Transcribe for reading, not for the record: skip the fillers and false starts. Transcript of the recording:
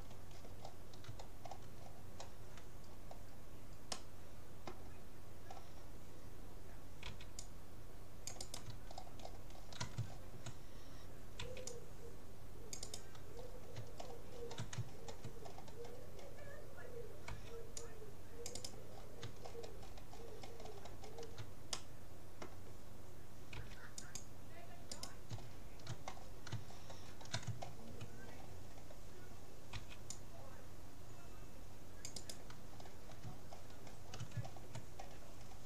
(no speech)